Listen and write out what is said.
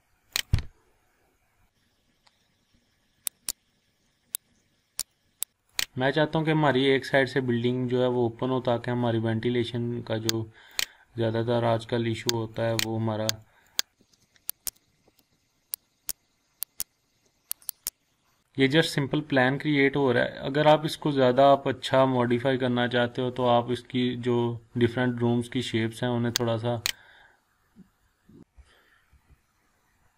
मैं चाहता हूँ कि हमारी एक साइड से बिल्डिंग जो है वो ओपन हो, ताकि हमारी वेंटिलेशन का जो ज़्यादातर आजकल इशू होता है वो हमारा ये जस्ट सिंपल प्लान क्रिएट हो रहा है। अगर आप इसको ज़्यादा आप अच्छा मॉडिफाई करना चाहते हो तो आप इसकी जो डिफरेंट रूम्स की शेप्स हैं उन्हें थोड़ा सा